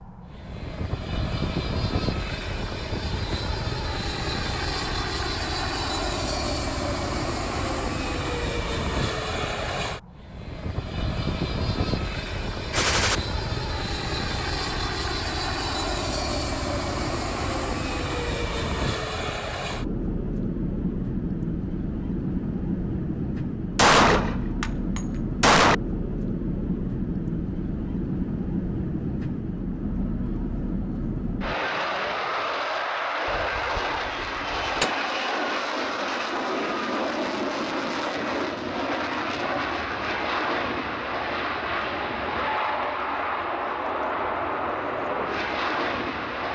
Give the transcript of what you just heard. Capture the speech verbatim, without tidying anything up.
(no speech)